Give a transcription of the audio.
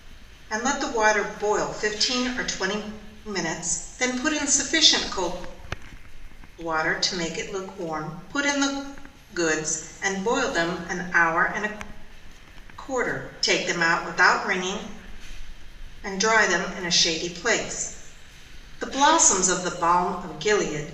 and let the water boil 15 or 20 minutes. Then put in sufficient cold water to make it lukewarm. Put in the goods and boil them an hour and a quarter. Take them out without wringing and dry them in a shady place. The blossoms of the balm of Gilead